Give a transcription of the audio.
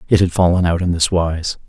It had fallen out in this wise.